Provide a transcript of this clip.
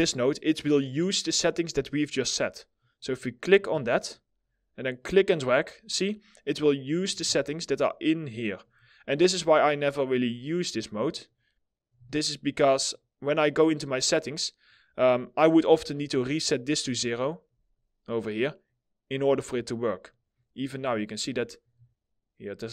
this node, it will use the settings that we've just set. So if we click on that and then click and drag, see, it will use the settings that are in here. And this is why I never really use this mode. This is because when I go into my settings, I would often need to reset this to 0 over here in order for it to work. Even now you can see that here there's